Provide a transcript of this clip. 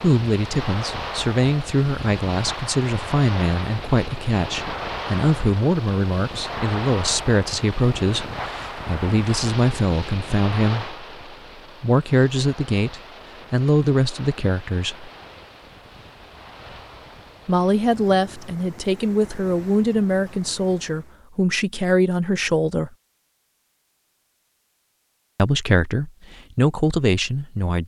whom Lady Tippins, surveying through her eyeglass, considers a fine man and quite a catch, and of whom Mortimer remarks, in the lowest spirits as he approaches, "I believe this is my fellow, confound him." More carriages at the gate, and lo, the rest of the characters. Molly had left and had taken with her a wounded American soldier whom she carried on her shoulder. Established character, no cultivation, no